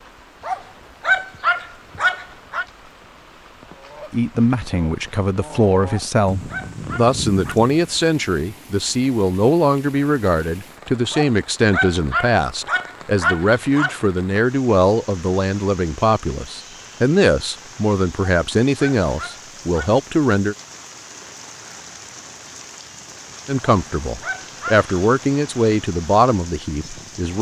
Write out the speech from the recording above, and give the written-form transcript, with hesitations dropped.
Eat the matting which covered the floor of his cell. Thus, in the 20th century, the sea will no longer be regarded, to the same extent as in the past, as the refuge for the ne'er-do-well of the land-living populace. And this, more than perhaps anything else, will help to render and comfortable. After working its way to the bottom of the heap is